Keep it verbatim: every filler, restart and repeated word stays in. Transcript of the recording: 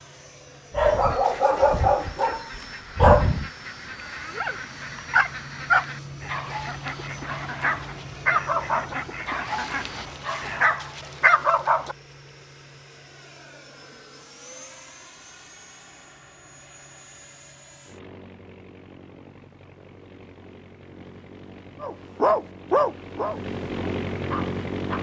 Whoa, whoa, whoa.